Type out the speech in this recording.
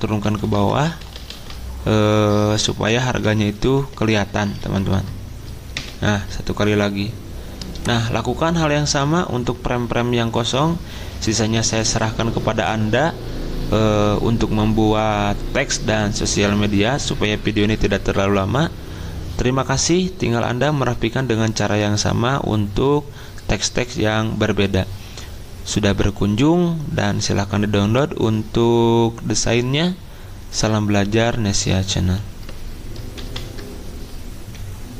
turunkan ke bawah supaya harganya itu kelihatan, teman-teman. Nah, satu kali lagi. Nah, lakukan hal yang sama untuk frame-frame yang kosong. Sisanya saya serahkan kepada Anda untuk membuat teks dan sosial media supaya video ini tidak terlalu lama. Terima kasih. Tinggal Anda merapikan dengan cara yang sama untuk teks-teks yang berbeda. Sudah berkunjung dan silahkan di-download untuk desainnya. Salam belajar Nesia Channel.